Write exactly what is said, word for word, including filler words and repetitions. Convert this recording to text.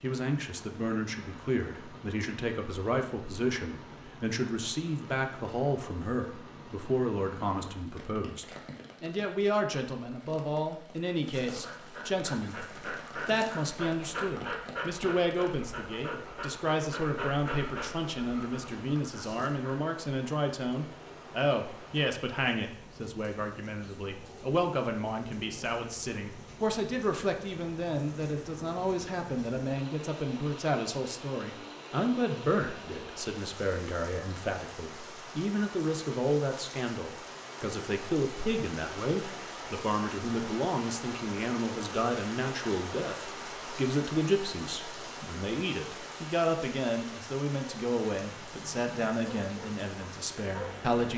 He was anxious that Bernard should be cleared, that he should take up his rightful position, and should receive back the hall from her, before Lord Coniston proposed. And yet we are gentlemen, above all, in any case, gentlemen. That must be understood. Mister Wegg opens the gate, descries a sort of brown paper truncheon under Mister Venus's arm, and remarks in a dry tone, "Oh, yes, but hang it," says Wegg argumentatively. "A well-governed mind can be soured sitting." Of course, I did reflect even then that it does not always happen that a man gets up and blurts out his whole story. "I'm glad Bernard did," said Miss Berengaria emphatically, "even at the risk of all that scandal, because if they kill a pig in that way, the farmer to whom it belongs, thinking the animal has died a natural death, gives it to the gypsies, and they eat it." He got up again, as though he meant to go away, but sat down again in evident despair.